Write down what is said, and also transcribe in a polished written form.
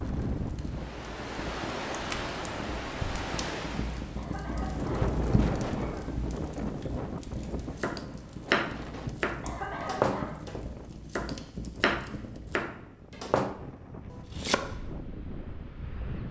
(no speech)